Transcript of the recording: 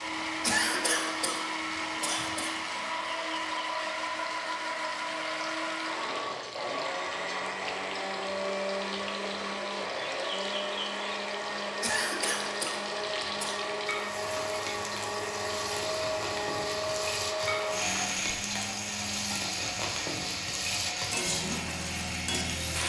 (no speech)